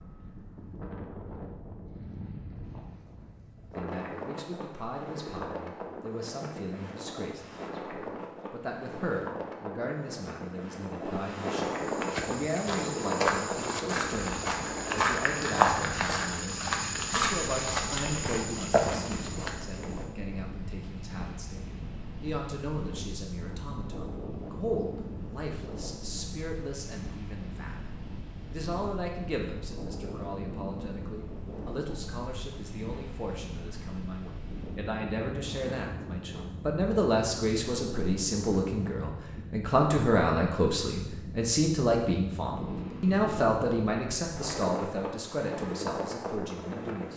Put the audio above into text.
and that, mixed with the pride of his poverty, there was some feeling of disgrace in it; but that with her, regarding this matter, there was neither pride nor shame. The realities of life were lifted so sternly as the outward aspects of civilization. "Mr. Robarts, I'm afraid you must excuse me," he said, getting up and taking his hat and stick. "You ought to know that she's a mere automaton—cold, lifeless, spiritless, and even vapid." "It is all that I can give them," said Mr. Crawley, apologetically. "A little scholarship is the only fortune that has come in my way, and I endeavour to share that with my children." But nevertheless Grace was a pretty, simple-looking girl, and clung to her ally closely, and seemed to like being fondled. He now felt that he might accept the stall without discredit to himself as a clergyman in doing so.